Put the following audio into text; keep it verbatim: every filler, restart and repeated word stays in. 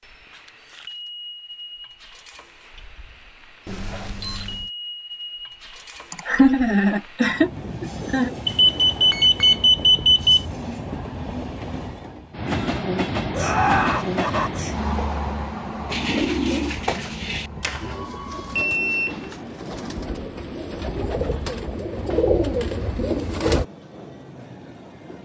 (no speech)